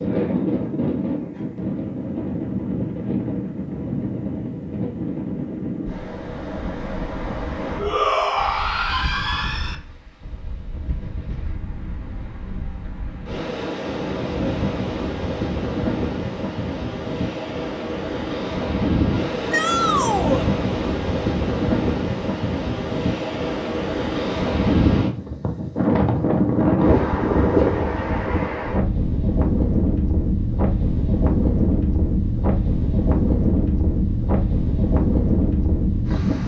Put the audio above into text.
(no speech)